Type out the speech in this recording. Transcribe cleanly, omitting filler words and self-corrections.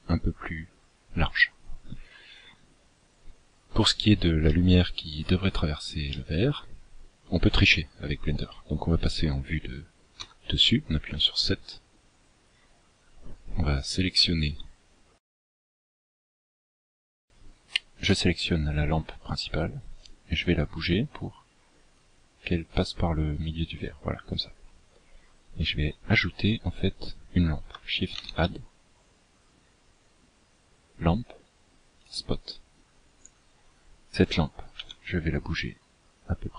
un peu plus large. Pour ce qui est de la lumière qui devrait traverser le verre, on peut tricher avec Blender. Donc on va passer en vue de dessus, en appuyant sur 7. On va sélectionner. Je sélectionne la lampe principale et je vais la bouger pour qu'elle passe par le milieu du verre. Voilà, comme ça. Et je vais ajouter en fait une lampe. Shift Add, lampe, spot. Cette lampe, je vais la bouger à peu